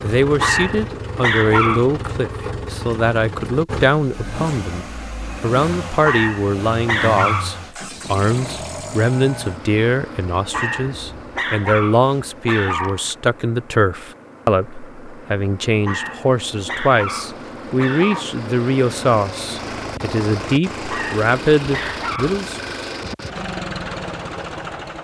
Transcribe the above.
They were seated under a low cliff, so that I could look down upon them. Around the party were lying dogs, arms, remnants of deer and ostriches, and their long spears were stuck in the turf. Having changed horses twice, we reached the Rio Sauce. It is a deep, rapid, little